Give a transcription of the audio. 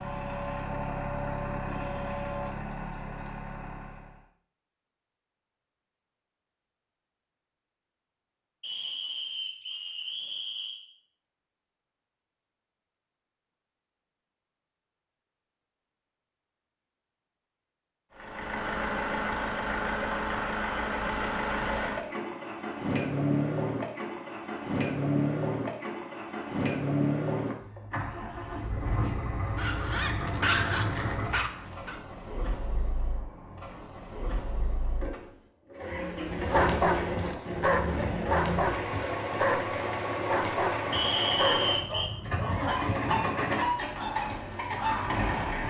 (no speech)